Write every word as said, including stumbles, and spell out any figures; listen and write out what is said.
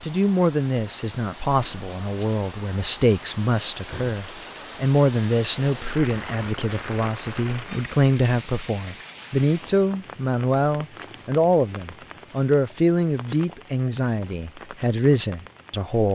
To do more than this is not possible in a world where mistakes must occur, and more than this no prudent advocate of philosophy would claim to have performed. Benito, Manuel, and all of them, under a feeling of deep anxiety, had risen as a whole.